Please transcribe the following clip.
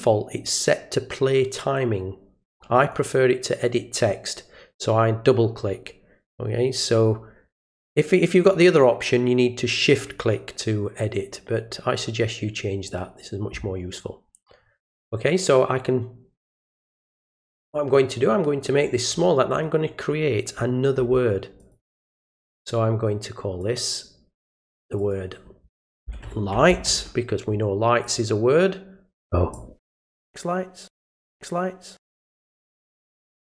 default it's set to play timing. I prefer it to edit text, so I double click. Okay, so if you've got the other option, you need to shift click to edit, but I suggest you change that. This is much more useful. Okay, so what I'm going to make this smaller, and I'm going to create another word. So I'm going to call this the word lights, because we know lights is a word. Oh, lights.